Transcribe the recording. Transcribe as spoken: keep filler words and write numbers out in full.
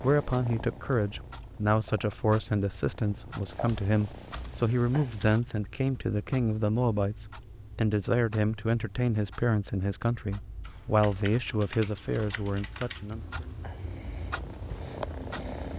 Whereupon he took courage, now such a force and assistance was come to him; so he removed thence and came to the king of the Moabites, and desired him to entertain his parents in his country, while the issue of his affairs were in such an uncertain